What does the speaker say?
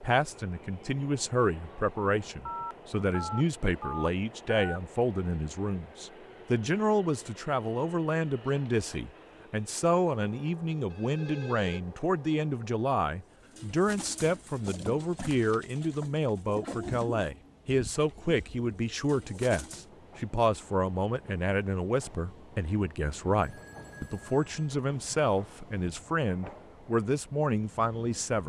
passed in a continuous hurry of preparation, so that his newspaper lay each day unfolded in his rooms. The general was to travel overland to Brindisi, and so on an evening of wind and rain toward the end of July, Durrance stepped from the Dover pier into the mail boat for Calais. He is so quick he would be sure to guess. She paused for a moment and added in a whisper, and he would guess right. But the fortunes of himself and his friend were this morning finally severed.